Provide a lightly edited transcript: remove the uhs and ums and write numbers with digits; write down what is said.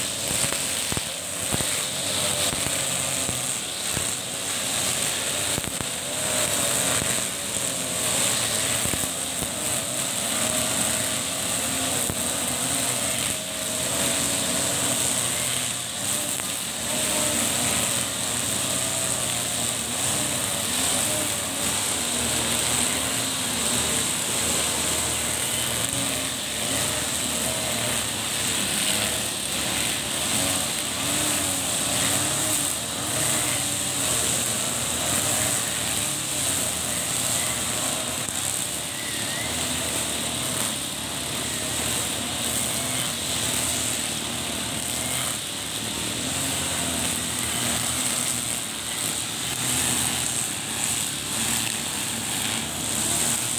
(no speech)